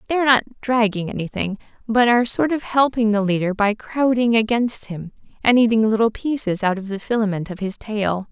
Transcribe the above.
They're not dragging anything, but are sort of helping the leader by crowding against him and eating little pieces out of the filament of his tail.